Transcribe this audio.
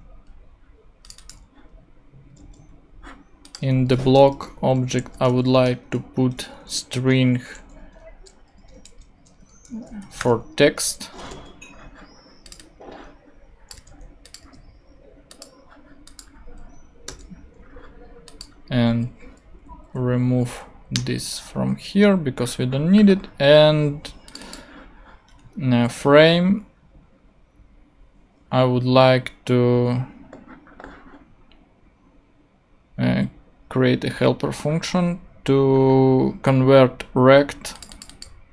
In the block object I would like to put string for text. And remove this from here because we don't need it. And frame, I would like to create a helper function to convert rect